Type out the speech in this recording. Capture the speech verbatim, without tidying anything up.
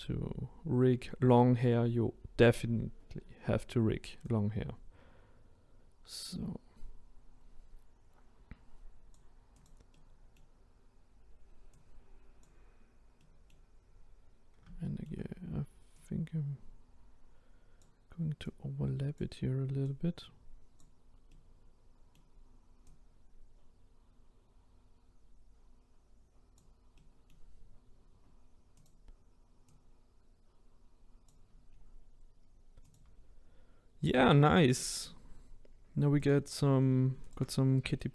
to rig long hair, you definitely have to rig long hair. So and again, I think I'm going to overlap it here a little bit. Yeah, nice. Now we get some got some kitty